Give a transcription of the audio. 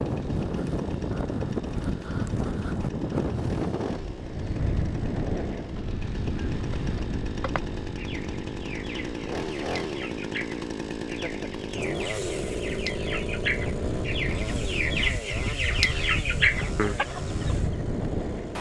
(no speech)